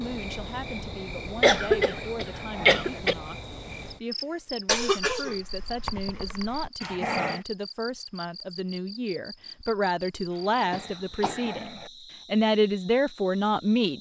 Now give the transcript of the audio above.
moon shall happen to be but 1 day before the time of the equinox, the aforesaid reason proves that such moon is not to be assigned to the first month of the new year, but rather to the last of the preceding, and that it is therefore not meet